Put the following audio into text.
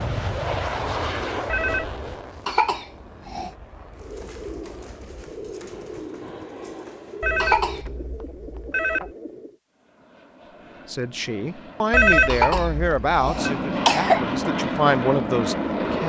said she. Find me there or hereabouts if it happens that you find one of those